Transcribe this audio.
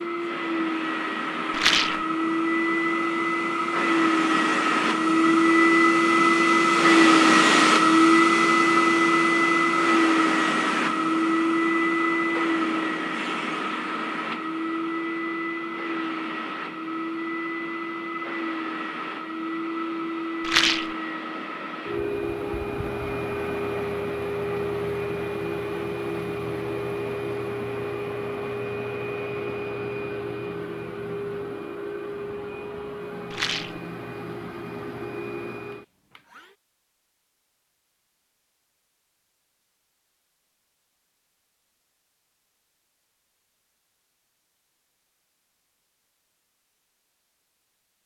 (no speech)